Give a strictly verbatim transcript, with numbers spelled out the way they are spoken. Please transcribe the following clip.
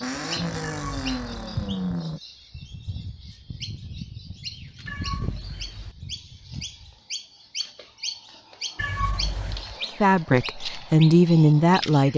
Fabric, and even in that light